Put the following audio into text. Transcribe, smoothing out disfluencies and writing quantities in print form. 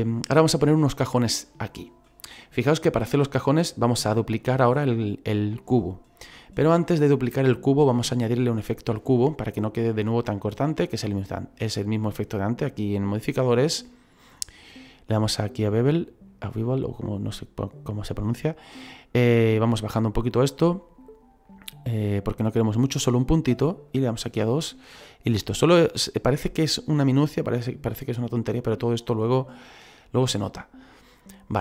Ahora vamos a poner unos cajones aquí. Fijaos que para hacer los cajones vamos a duplicar ahora el cubo. Pero antes de duplicar el cubo vamos a añadirle un efecto al cubo para que no quede de nuevo tan cortante, que es el mismo efecto de antes. Aquí en modificadores le damos aquí a Bevel, o como no sé cómo se pronuncia. Vamos bajando un poquito esto, porque no queremos mucho, solo un puntito, y le damos aquí a 2 y listo. Solo parece que es una minucia, parece que es una tontería, pero todo esto luego se nota.